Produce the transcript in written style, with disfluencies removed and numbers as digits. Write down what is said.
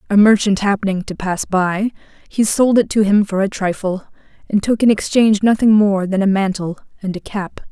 A merchant happening to pass by, he sold it to him for a trifle, and took in exchange nothing more than a mantle and a cap.